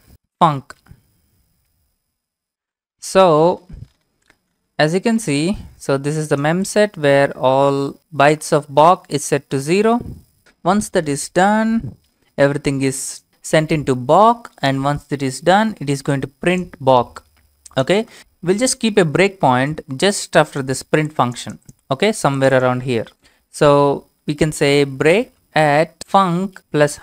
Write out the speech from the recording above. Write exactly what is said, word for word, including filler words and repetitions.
Func. So as you can see, so this is the mem set where all bytes of Bawk is set to zero. Once that is done, everything is sent into Bawk, and once it is done, it is going to print Bawk. Okay, we'll just keep a breakpoint just after this print function. Okay, somewhere around here. So we can say break at func plus